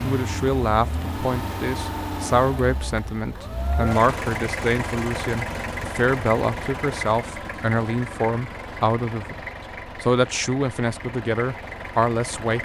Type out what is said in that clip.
with a shrill laugh to point at this sour grape sentiment, and mark her disdain for Lucien, the fair Bella took herself and her lean form out of the vault, so that Shu and Finesse put together are less weight